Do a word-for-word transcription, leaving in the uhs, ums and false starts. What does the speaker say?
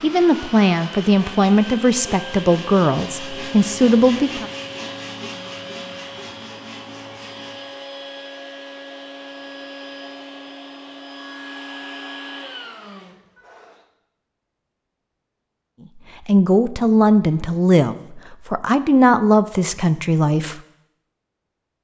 even the plan for the employment of respectable girls in suitable departments. And go to London to live, for I do not love this country life.